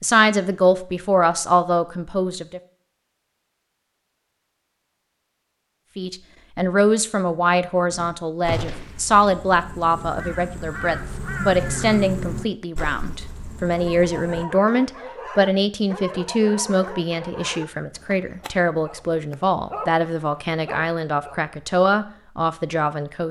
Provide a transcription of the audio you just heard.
The sides of the gulf before us, although composed of different feet, and rose from a wide horizontal ledge of solid black lava of irregular breadth, but extending completely round. For many years it remained dormant, but in 1852 smoke began to issue from its crater. Terrible explosion of all, that of the volcanic island off Krakatoa, off the Javan coast.